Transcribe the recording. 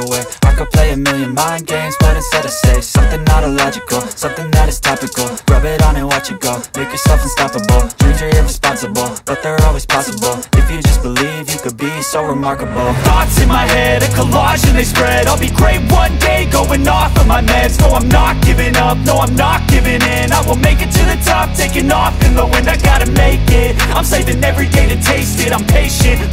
away. I could play a million mind games, but instead I say something not illogical, something that is topical. Rub it on and watch it go, make yourself unstoppable. Dreams are irresponsible, but they're always possible. If you just believe, you could be so remarkable. Thoughts in my head, a collage and they spread. I'll be great one day, going off of my meds. No, I'm not giving up, no, I'm not giving in. I will make it to the top, taking off in the wind. I gotta make it, I'm saving every day to taste it. I'm patient,